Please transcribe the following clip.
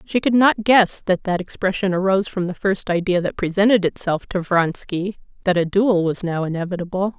She could not guess that that expression arose from the first idea that presented itself to Vronsky, that a duel was now inevitable.